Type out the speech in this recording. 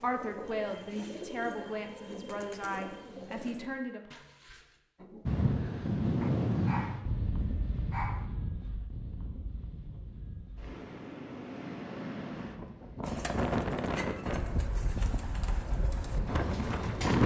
Arthur quailed beneath the terrible glance of his brother's eye as he turned it upon